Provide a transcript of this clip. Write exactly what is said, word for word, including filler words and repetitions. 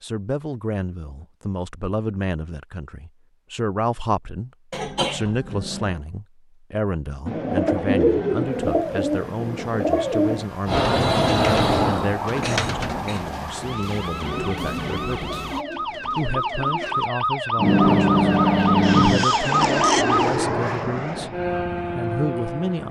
Sir Bevil Granville, the most beloved man of that country, Sir Ralph Hopton, Sir Nicholas Slanning, Arundel, and Trevanion undertook as their own charges to raise an army, and their great interest in Cornwall soon enabled them to effect their purpose. Who have punished the authors of our oppressions, who have obtained us the redress of their grievance, and who, with many